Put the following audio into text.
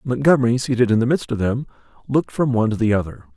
Montgomery, seated in the midst of them, looked from one to the other.